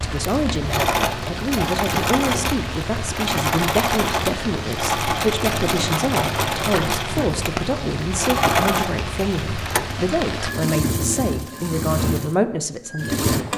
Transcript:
This origin, however, agreed that I could only speak with that species of indefinite definiteness which mathematicians are, I was forced to put up with in circuit algebraic formula. The rate, I may say, in regard to the remoteness of its understanding,